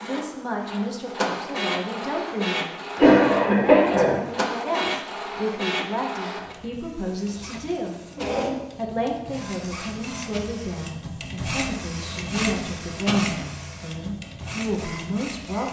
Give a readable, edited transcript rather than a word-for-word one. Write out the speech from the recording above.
This much Mr. Fox has already done for you, but now tell me what else, with his lackey, he proposes to do." At length they heard her coming slowly down, and presently she re-entered the drawing room, saying, "You will be most welcome.